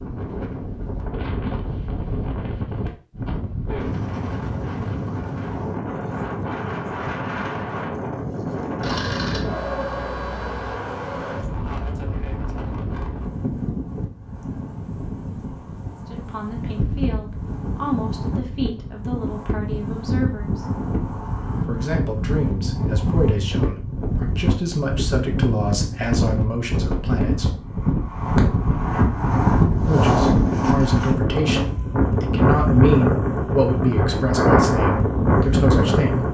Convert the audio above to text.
On the pink field, almost at the feet of the little party of observers. For example, dreams, as Freud has shown, are just as much subject to laws as are the motions of the planets. Which is, as far as interpretation, it cannot mean what would be expressed by saying, there's no such thing.